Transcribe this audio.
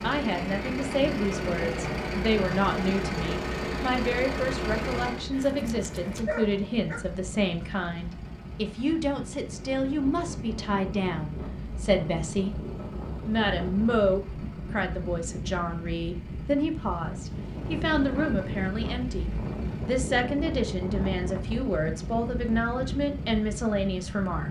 I had nothing to say of these words. They were not new to me. My very first recollections of existence included hints of the same kind. "If you don't sit still, you must be tied down," said Bessie. "Madame Moe," cried the voice of John Reed. Then he paused. He found the room apparently empty. This second edition demands a few words both of acknowledgement and miscellaneous remark.